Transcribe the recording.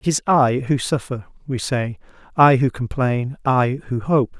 'Tis I who suffer, we say, I who complain, I who hope.